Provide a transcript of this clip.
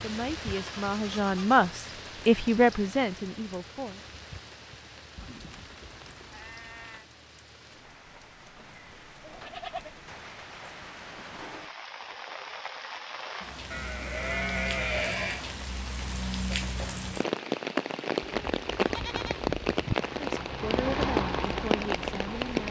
The mightiest Mahajan must, if he represent an evil force. Please quarter of an hour before the examining